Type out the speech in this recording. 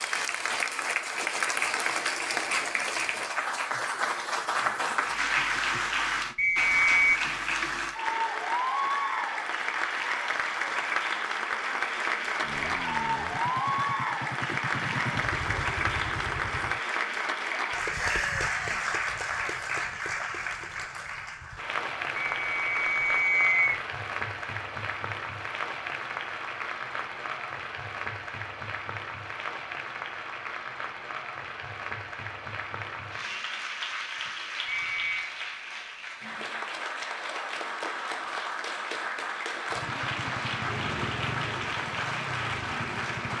(no speech)